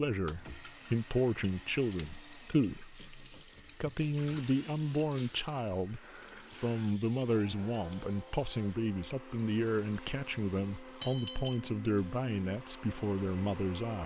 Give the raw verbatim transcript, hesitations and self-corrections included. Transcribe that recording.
pleasure in torturing children. Two, cutting the unborn child from the mother's womb and tossing babies up in the air and catching them on the points of their bayonets before their mother's eyes.